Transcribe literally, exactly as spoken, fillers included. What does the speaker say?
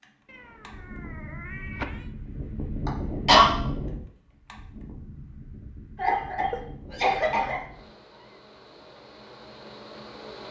(no speech)